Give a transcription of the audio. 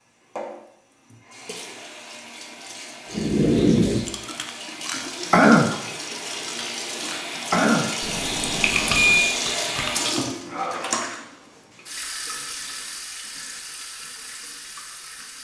(no speech)